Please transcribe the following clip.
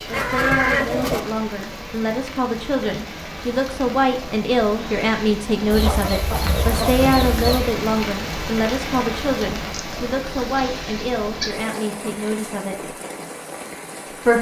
A little bit longer. Let us call the children. You look so white and ill, your aunt may take notice of it. But stay out a little bit longer, and let us call the children. You look so white and ill, your aunt may take notice of it.